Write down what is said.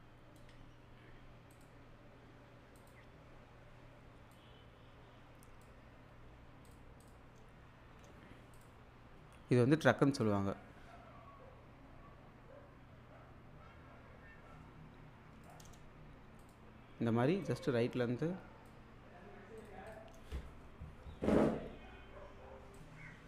இது வந்து ட்ரக்குன்னு சொல்லுவாங்க. இந்த மாதிரி ஜஸ்ட் ரைட்லேருந்து